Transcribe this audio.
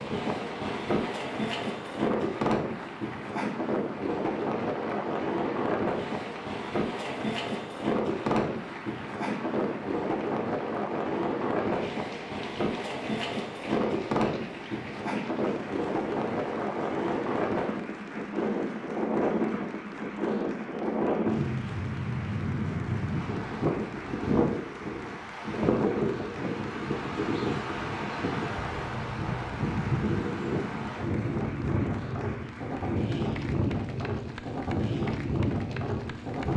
(no speech)